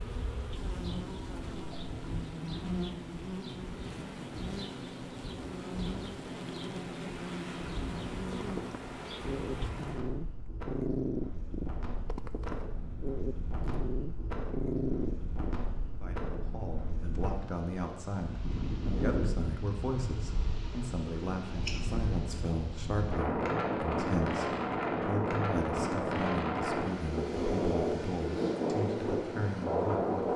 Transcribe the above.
Hall and blocked on the outside. On the other side were voices and somebody laughing. Silence fell sharply, tense. Broken by the stuffing and disputing of the people at the door, continued to carry on.